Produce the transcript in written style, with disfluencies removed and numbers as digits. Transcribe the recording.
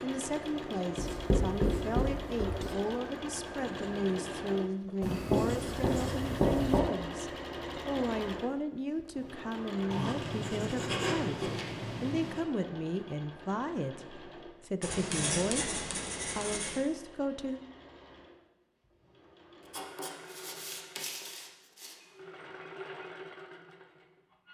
In the second place, Tommy fell with ache all over to spread the news through Green Forest and over the Green Meadows. Oh, I wanted you to come and help me build a kite, and then come with me and fly it, said the picnic boy. I will first go to...